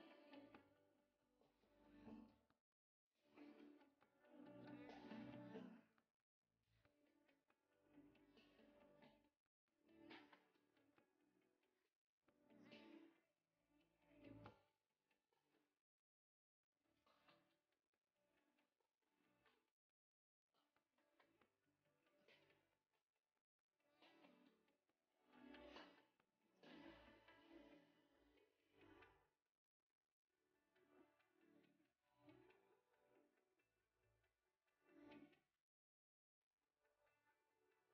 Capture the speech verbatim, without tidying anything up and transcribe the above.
(no speech)